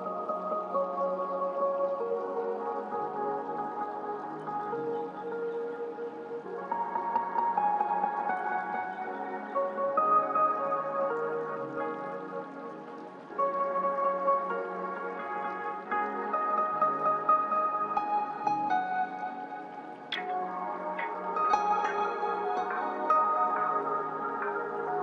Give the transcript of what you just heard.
(no speech)